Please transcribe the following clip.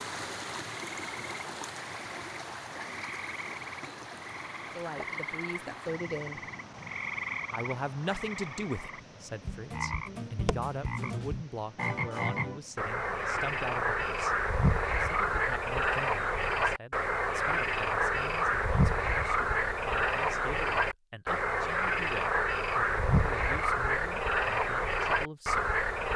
Like the breeze that floated in. I will have nothing to do with it, said Fritz, and he got up from the wooden block whereon he was sitting, stumped out of the house. Cedric did not know anything on his head, despite it his hands and once were pushed and once gave it up, and up the chimney he went, with a loose movement and a trouble of soul.